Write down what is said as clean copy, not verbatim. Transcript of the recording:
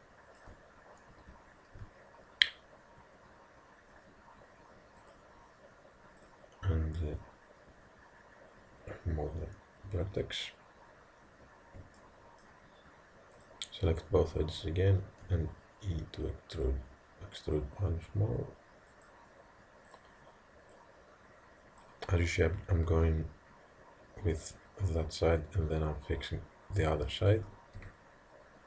And move the vertex. Select both edges again and E to extrude once more. As you see, I'm going with that side and then I'm fixing the other side.